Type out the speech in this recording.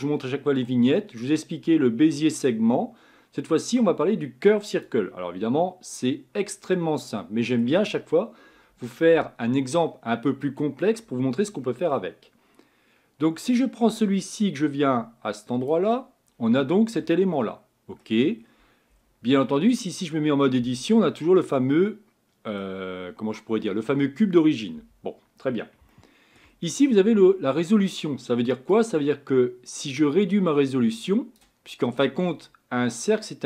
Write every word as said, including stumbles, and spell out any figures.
Je vous montre à chaque fois les vignettes. Je vous ai expliqué le Bézier segment. Cette fois-ci, on va parler du Curve Circle. Alors évidemment, c'est extrêmement simple, mais j'aime bien à chaque fois vous faire un exemple un peu plus complexe pour vous montrer ce qu'on peut faire avec. Donc si je prends celui-ci, que je viens à cet endroit-là, on a donc cet élément-là. Ok. Bien entendu, si ici je me mets en mode édition, on a toujours le fameux, euh, comment je pourrais dire, le fameux cube d'origine. Bon, très bien. Ici, vous avez le, la résolution. Ça veut dire quoi? Ça veut dire que si je réduis ma résolution, puisqu'en fin de compte, un cercle, c'est